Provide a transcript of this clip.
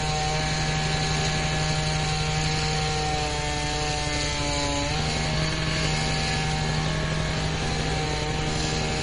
(no speech)